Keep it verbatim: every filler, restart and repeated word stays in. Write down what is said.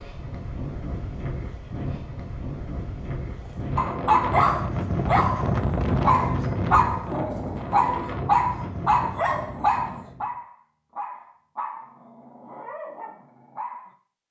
(no speech)